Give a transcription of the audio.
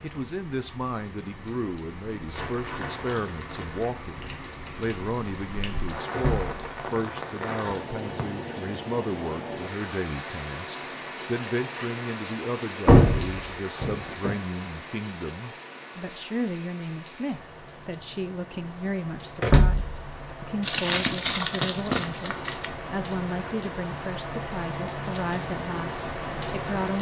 It was in this mind that he grew and made his first experiments in walking. Later on he began to explore, first the narrow passage where his mother worked at her daily task, then venturing into the other galleries of this subterranean kingdom. "But surely your name is Smith?" said she, looking very much surprised, looking forward with considerable interest, as one likely to bring fresh surprises, arrived at last. It brought only